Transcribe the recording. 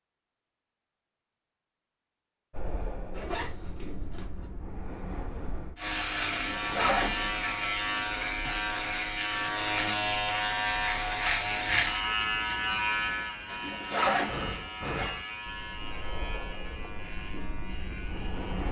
(no speech)